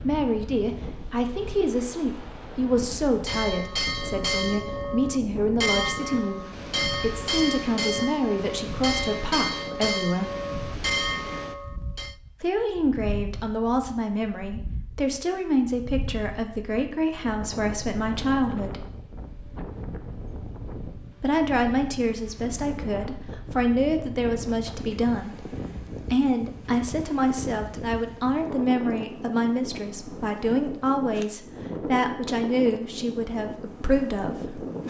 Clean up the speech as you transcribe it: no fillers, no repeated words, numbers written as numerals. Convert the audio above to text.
Mary, dear, I think he is asleep. He was so tired," said Sónya, meeting her in the large sitting room. It seemed to Countess Mary that she crossed her path everywhere. Clearly engraved on the walls of my memory, there still remains a picture of the great grey house where I spent my childhood. But I dried my tears as best I could, for I knew that there was much to be done, and I said to myself that I would honor the memory of my mistress by doing always that which I knew she would have approved of.